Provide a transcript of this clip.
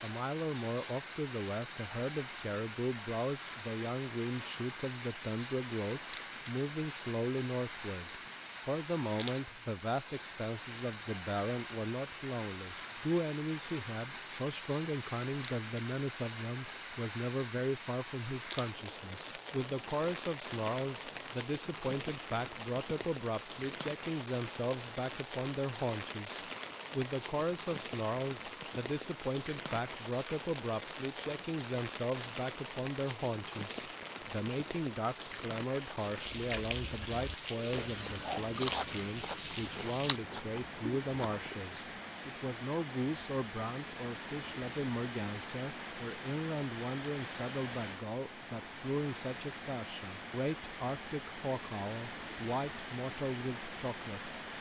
A mile or more off to the west, a herd of caribou browsed the young green shoots of the tundra growth, moving slowly northward. For the moment, the vast expanses of the barren were not lonely. 2 enemies he had, so strong and cunning that the menace of them was never very far from his consciousness. With a chorus of snarls, the disappointed pack brought up abruptly, checking themselves back upon their haunches. With a chorus of snarls, the disappointed pack brought up abruptly, checking themselves back upon their haunches. The mating ducks clamored harshly along the bright coils of the sluggish stream which wound its way through the marshes. It was no goose or brant or fish-loving merganser or inland-wandering saddleback gull that flew in such a fashion. Great Arctic hawk owl, white mottled with chocolate,